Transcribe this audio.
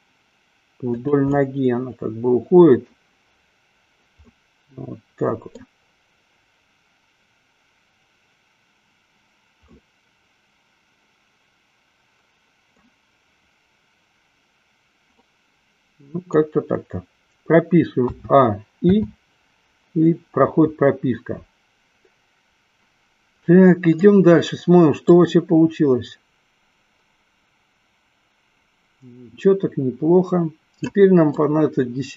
Вдоль ноги она как бы уходит. Вот так вот. Ну, как-то так-то. Прописываю А, И проходит прописка. Так, идем дальше, смотрим, что вообще получилось. Ничего, так неплохо. Теперь нам понадобится 10.